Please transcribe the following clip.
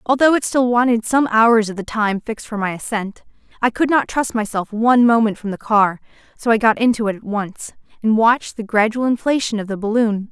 Although it still wanted some hours of the time fixed for my ascent, I could not trust myself one moment from the car, so I got into it at once and watched the gradual inflation of the balloon.